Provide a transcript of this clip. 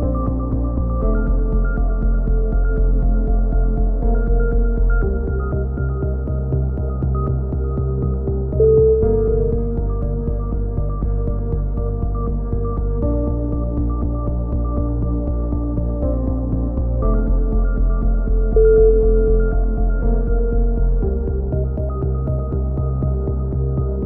(no speech)